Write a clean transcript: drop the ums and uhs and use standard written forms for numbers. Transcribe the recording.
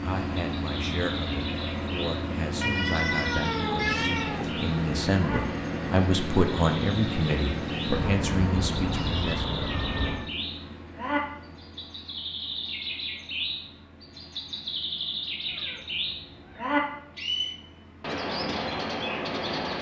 I had my share of work as soon as I got back to Virginia in December. I was put on every committee for answering the speech. Yes, ma'am.